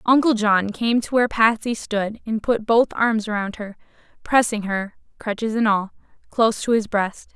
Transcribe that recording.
Uncle John came to where Patsy stood and put both arms around her, pressing her, crutches and all, close to his breast.